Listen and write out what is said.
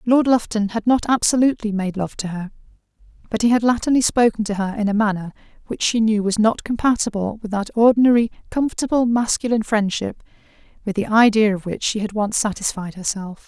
Lord Lufton had not absolutely made love to her, but he had latterly spoken to her in a manner which she knew was not compatible with that ordinary, comfortable masculine friendship with the idea of which she had once satisfied herself.